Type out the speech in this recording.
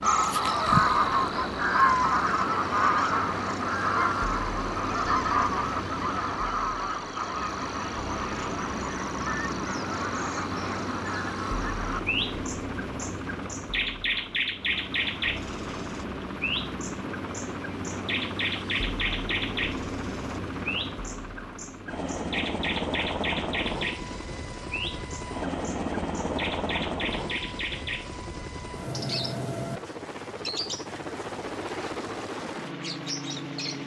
(no speech)